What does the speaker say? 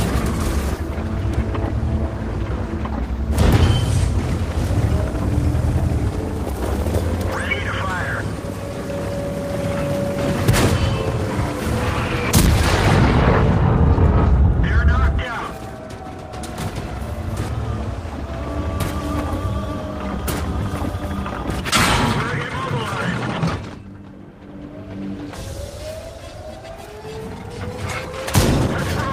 (no speech)